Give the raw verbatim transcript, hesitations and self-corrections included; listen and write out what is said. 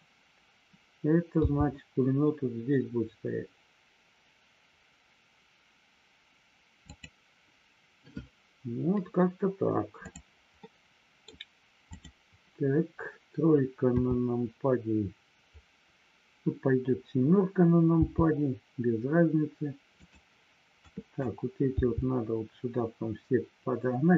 Это значит, пулемет вот здесь будет стоять. Вот как-то так. Так, тройка на нампаде. Тут пойдет семерка на нампаде, без разницы. Так, вот эти вот надо вот сюда потом все подогнать.